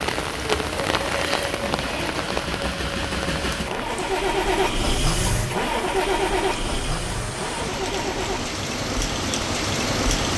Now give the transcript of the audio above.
(no speech)